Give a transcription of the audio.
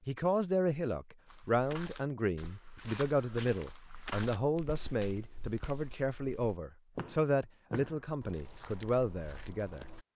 He caused there a hillock, round and green, to be dug out of the middle, and the hole thus made to be covered carefully over, so that a little company could dwell there together.